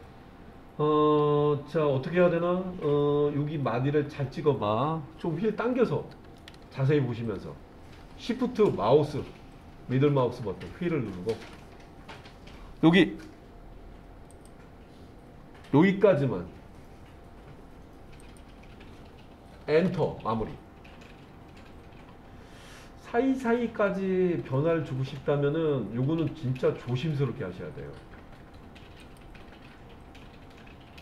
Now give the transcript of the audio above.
자, 어떻게 해야 되나? 여기 마디를 잘 찍어봐. 좀 휠 당겨서 자세히 보시면서 시프트 마우스, 미들 마우스 버튼 휠을 누르고 여기까지만 엔터 마무리. 사이사이까지 변화를 주고 싶다면은 요거는 진짜 조심스럽게 하셔야 돼요.